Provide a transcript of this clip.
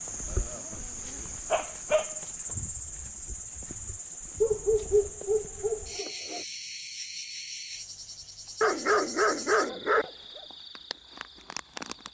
(no speech)